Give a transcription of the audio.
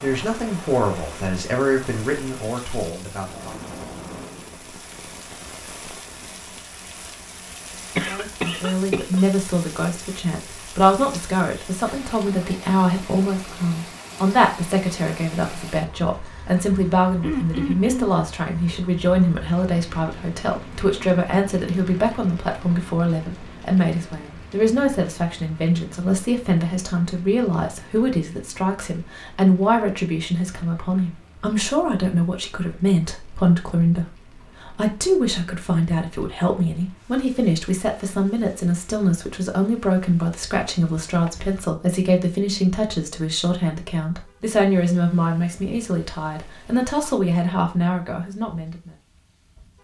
There's nothing horrible that has ever been written or told about early, but never saw the ghost of a chance. But I was not discouraged, for something told me that the hour had almost come. On that, the secretary gave it up as a bad job, and simply bargained with him that if he missed the last train, he should rejoin him at Halliday's private hotel, to which Drebber answered that he would be back on the platform before 11, and made his way on. There is no satisfaction in vengeance unless the offender has time to realise who it is that strikes him, and why retribution has come upon him. I'm sure I don't know what she could have meant, pondered Clorinda. I do wish I could find out if it would help me any. When he finished, we sat for some minutes in a stillness which was only broken by the scratching of Lestrade's pencil as he gave the finishing touches to his shorthand account. This aneurysm of mine makes me easily tired, and the tussle we had half an hour ago has not mended me.